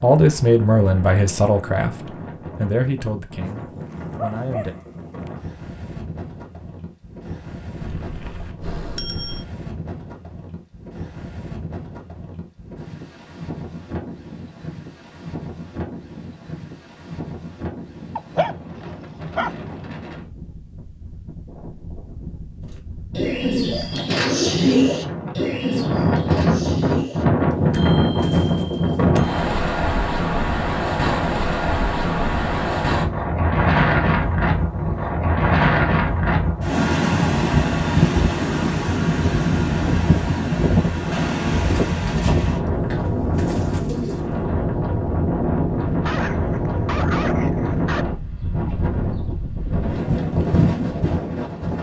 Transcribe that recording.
All this made Merlin by his subtle craft, and there he told the king, "When I am dead..."